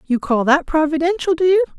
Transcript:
You call that providential, do you?